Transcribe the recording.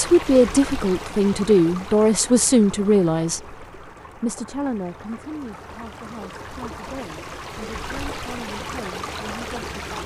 This would be a difficult thing to do, Doris was soon to realise. Mr. Challoner continued to pass the house twice a day, and returned finally home when he got to